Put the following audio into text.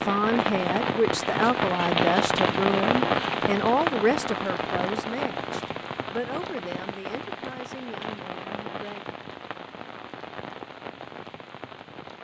fine hat which the alkali dust had ruined, and all the rest of her clothes matched. But over them the enterprising young man had read